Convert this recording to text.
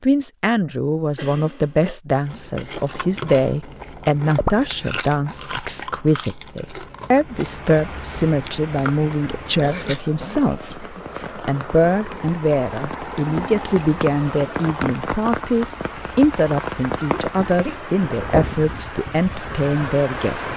Prince Andrew was one of the best dancers of his day, and Natasha danced exquisitely. Ed disturbed the symmetry by moving a chair for himself, and Bert and Vera immediately began their evening party, interrupting each other in their efforts to entertain their guests.